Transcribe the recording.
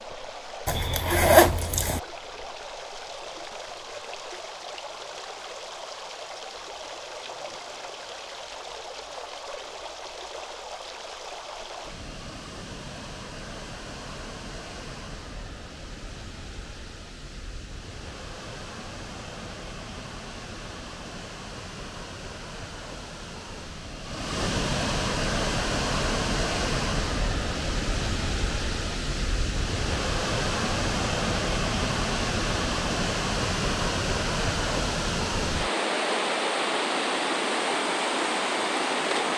(no speech)